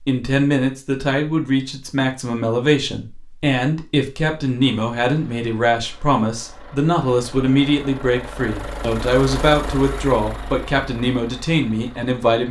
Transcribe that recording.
In 10 minutes, the tide would reach its maximum elevation, and if Captain Nemo hadn't made a rash promise, the Nautilus would immediately break free. I was about to withdraw, but Captain Nemo detained me and invited me